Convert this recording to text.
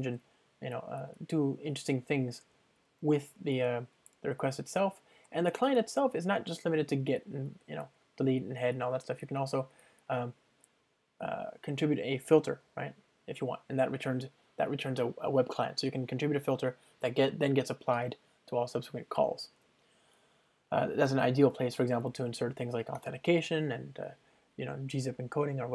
do interesting things with the request itself. And the client itself is not just limited to get and delete and head and all that stuff. You can also contribute a filter, right, if you want, and that returns a web client. So you can contribute a filter that then gets applied to all subsequent calls. That's an ideal place, for example, to insert things like authentication and gzip encoding or